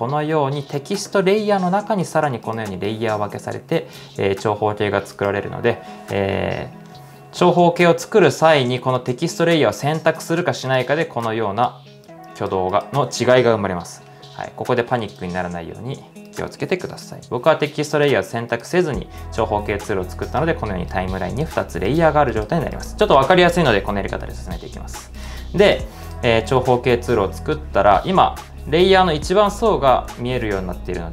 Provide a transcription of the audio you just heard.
このようにテキストレイヤーの中にさらにこのようにレイヤー分けされて、長方形が作られるので、長方形を作る際にこのテキストレイヤーを選択するかしないかでこのような挙動の違いが生まれます。はい、ここでパニックにならないように気をつけてください。僕はテキストレイヤーを選択せずに長方形ツールを作ったので、このようにタイムラインに2つレイヤーがある状態になります。ちょっと分かりやすいのでこのやり方で進めていきます。で、長方形ツールを作ったら今レイヤーの一番層が見えるようになっているので